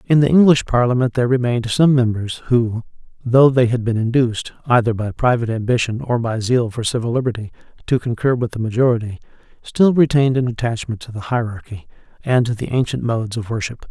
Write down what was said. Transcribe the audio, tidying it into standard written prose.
In the English Parliament there remained some members who, though they had been induced, either by private ambition or by zeal for civil liberty, to concur with the majority, still retained an attachment to the hierarchy and to the ancient modes of worship.